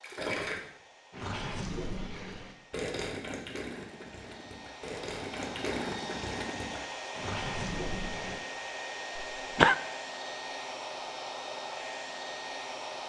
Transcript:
(no speech)